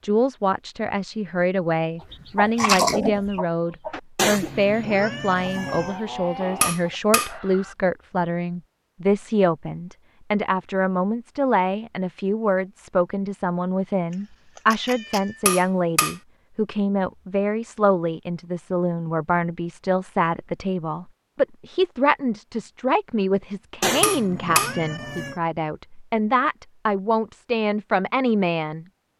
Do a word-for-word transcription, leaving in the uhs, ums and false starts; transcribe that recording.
Jules watched her as she hurried away, running lightly down the road, her fair hair flying over her shoulders and her short blue skirt fluttering. This he opened, and after a moment's delay and a few words spoken to someone within, ushered thence a young lady, who came out very slowly into the saloon where Barnaby still sat at the table. "But he threatened to strike me with his cane, Captain," he cried out, "and that I won't stand from any man."